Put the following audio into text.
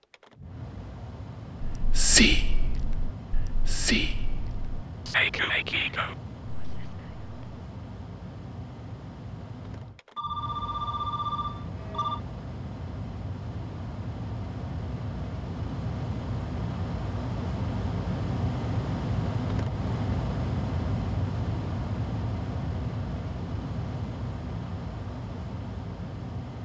C. Keiko.